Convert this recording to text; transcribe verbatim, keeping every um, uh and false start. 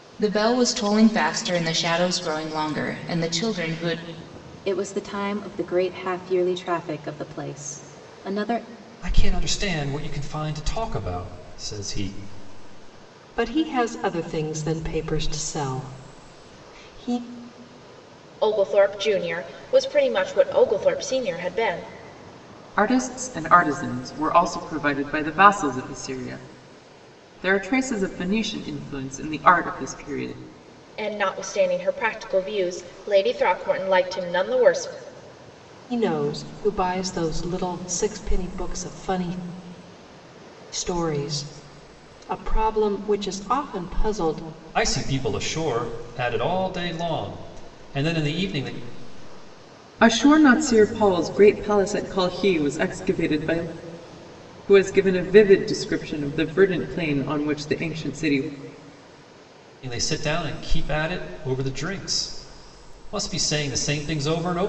The bell was tolling faster and the shadows growing longer, and the children who had... It was the time of the great half-yearly traffic of the place. Another... I can't understand what you can find to talk about, says he. But he has other things than papers to sell. He... Oglethorpe Junior was pretty much what Oglethorpe Senior had been. Artists and artisans were also provided by the vassals of Assyria. There are traces of Phoenician influence in the art of this period. And notwithstanding her practical views, Lady Throckmorton liked him none the worse. He knows who buys those little sixpenny books of funny stories, a problem which is often puzzled. I see people ashore at it all day long, and then in the evening they... Ashur Natsir Paul's great palace at Kalkhi was excavated by... who has given a vivid description of the verdant plain on which the ancient city... And they sit down and keep at it over the drinks. Must be saying the same things over and over.